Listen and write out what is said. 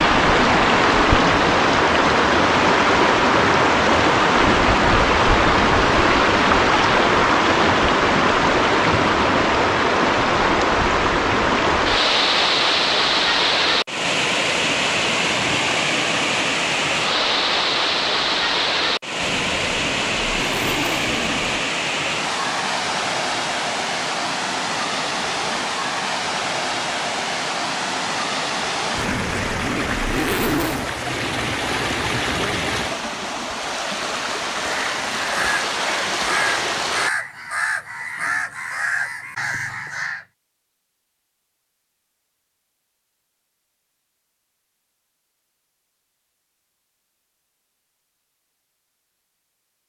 (no speech)